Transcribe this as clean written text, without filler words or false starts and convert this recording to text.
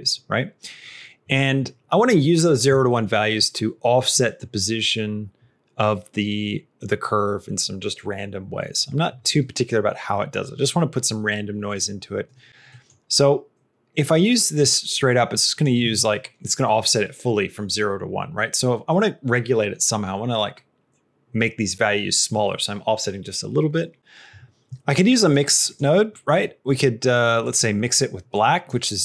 right? And I want to use those 0 to 1 values to offset the position of the curve in some just random ways. I'm not too particular about how it does it. I just want to put some random noise into it. So if I use this straight up, it's going to offset it fully from 0 to 1, right? So if I want to regulate it somehow, I want to like make these values smaller. So I'm offsetting just a little bit. I could use a mix node, right? We could, let's say, mix it with black, which is